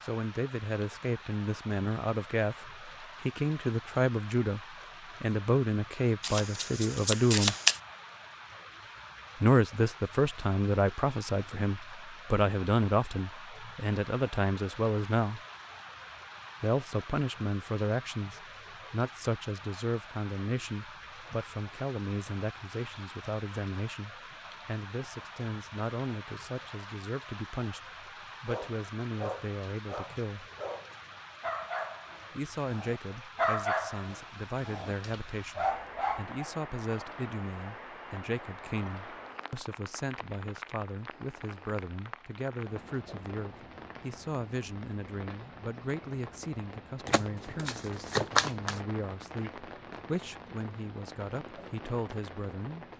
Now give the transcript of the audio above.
So when David had escaped in this manner out of Gath, he came to the tribe of Judah, and abode in a cave by the city of Adullam. Nor is this the first time that I prophesied for him, but I have done it often, and at other times as well as now. I also punish men for their actions, not such as deserve condemnation, but from calumnies and accusations without examination. And this extends not only to such as deserve to be punished, but to as many as they are able to kill. Esau and Jacob, Isaac's sons, divided their habitation, and Esau possessed Idumea, and Jacob Canaan. Joseph was sent by his father with his brethren to gather the fruits of the earth. He saw a vision in a dream, but greatly exceeding the customary appearances that come when we are asleep, which, when he was got up, he told his brethren,